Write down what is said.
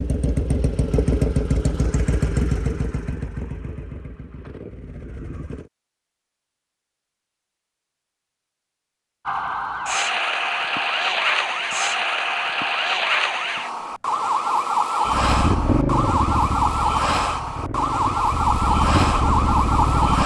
(no speech)